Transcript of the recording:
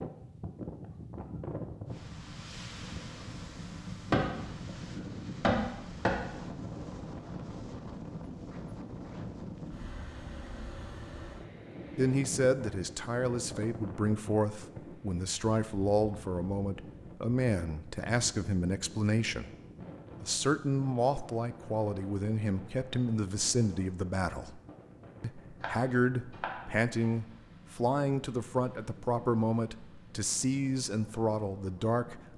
Then he said that his tireless fate would bring forth, when the strife lulled for a moment, a man to ask of him an explanation. A certain moth-like quality within him kept him in the vicinity of the battle. Haggard, panting, flying to the front at the proper moment to seize and throttle the dark,